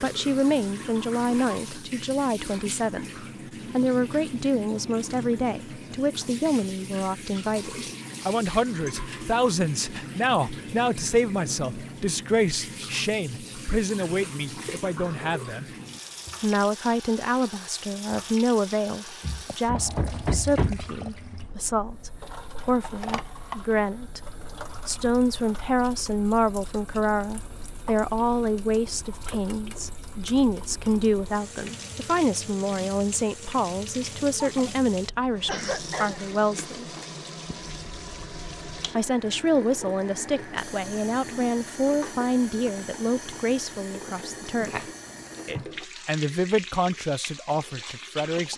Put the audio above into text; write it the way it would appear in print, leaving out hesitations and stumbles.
but she remained from July 9th to July 27th, and there were great doings most every day, to which the yeomanry were oft invited. I want hundreds, thousands, now to save myself. Disgrace, shame, prison await me if I don't have them. Malachite and alabaster are of no avail. Jasper, serpentine, basalt, porphyry, granite, stones from Paros and marble from Carrara. They are all a waste of pains. Genius can do without them. The finest memorial in St. Paul's is to a certain eminent Irishman, Arthur Wellesley. I sent a shrill whistle and a stick that way, and out ran 4 fine deer that loped gracefully across the turf. And the vivid contrast it offered to Frederick's